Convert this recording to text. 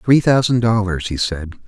$3,000, he said.